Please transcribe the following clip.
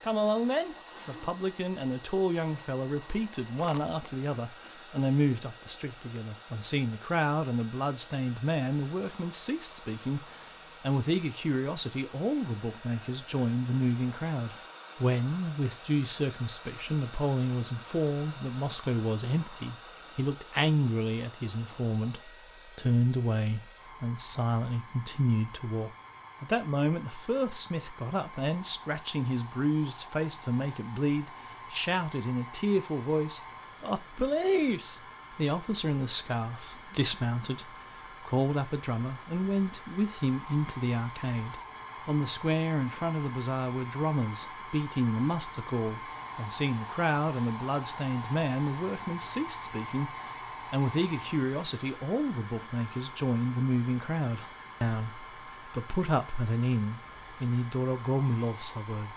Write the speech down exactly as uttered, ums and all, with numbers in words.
Come along then. The publican and the tall young fella repeated one after the other, and they moved up the street together. On seeing the crowd and the blood-stained man, the workmen ceased speaking, and with eager curiosity all the bookmakers joined the moving crowd. When, with due circumspection, Napoleon was informed that Moscow was empty, he looked angrily at his informant, turned away, and silently continued to walk. At that moment the first smith got up and, scratching his bruised face to make it bleed, shouted in a tearful voice, "Oh, police!" The officer in the scarf dismounted, called up a drummer, and went with him into the arcade. On the square in front of the bazaar were drummers beating the muster call. On seeing the crowd and the blood-stained man, the workmen ceased speaking, and with eager curiosity all the bookmakers joined the moving crowd. Down, but put up at an inn in the Dorogomilov suburb.